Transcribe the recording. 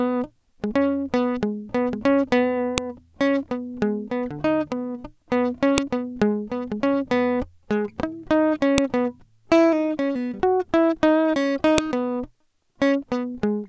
(no speech)